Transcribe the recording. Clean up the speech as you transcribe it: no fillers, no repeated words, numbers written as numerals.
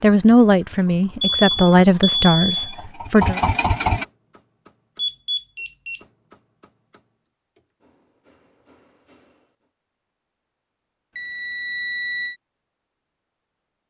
There was no light for me except the light of the stars.